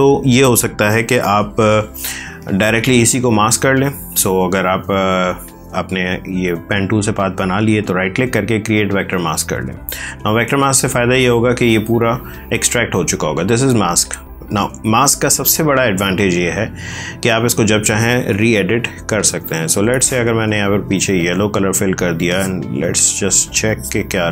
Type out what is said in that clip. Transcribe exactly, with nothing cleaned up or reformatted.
तो ये हो सकता है कि आप डायरेक्टली इसी को मास्क कर लें। सो अगर आप आपने ये पेन टूल से पाथ बना लिए तो राइट क्लिक करके क्रिएट वेक्टर मास्क कर लें। नाउ वेक्टर मास्क से फ़ायदा ये होगा कि ये पूरा एक्सट्रैक्ट हो चुका होगा। This is mask. Now mask का सबसे बड़ा एडवांटेज ये है कि आप इसको जब चाहें री एडिट कर सकते हैं। सो लेट्स से अगर मैंने यहाँ पर पीछे येलो कलर फिल कर दिया एंड लेट्स जस्ट चेक के क्या